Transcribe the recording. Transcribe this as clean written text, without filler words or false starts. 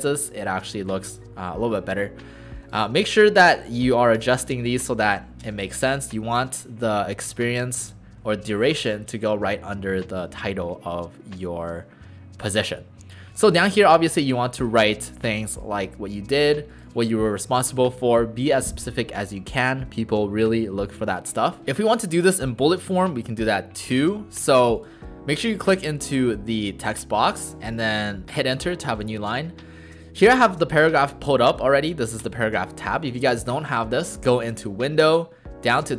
it actually looks a little bit better. Make sure that you are adjusting these so that it makes sense. You want the experience or duration to go right under the title of your position. So down here, obviously you want to write things like what you did, what you were responsible for, be as specific as you can. People really look for that stuff. If we want to do this in bullet form, we can do that too. So make sure you click into the text box and then hit enter to have a new line. Here I have the paragraph pulled up already. This is the paragraph tab. If you guys don't have this, go into window, down to